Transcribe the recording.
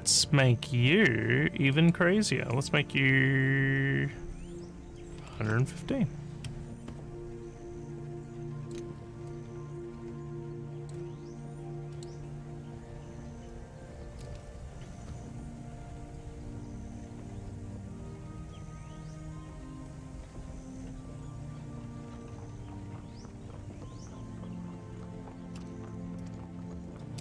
Let's make you even crazier. Let's make you 115.